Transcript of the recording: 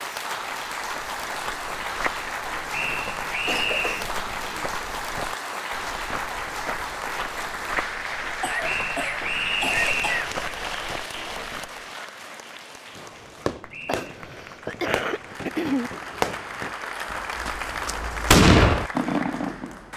(no speech)